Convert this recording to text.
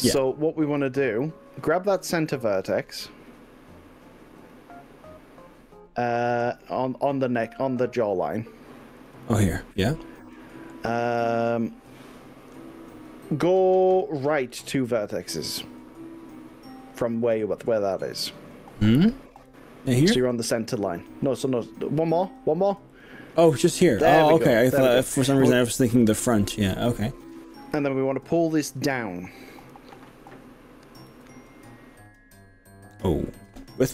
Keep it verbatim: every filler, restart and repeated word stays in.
Yeah. So what we want to do, grab that center vertex uh, on on the neck, on the jawline. Oh, here, yeah. Um, go right two vertexes from where you where that is. Hmm. Here? So you're on the center line. No, so no. One more. One more. Oh, just here. There oh, okay. I thought for some reason I was thinking the front. Yeah. Okay. And then we want to pull this down. Oh, with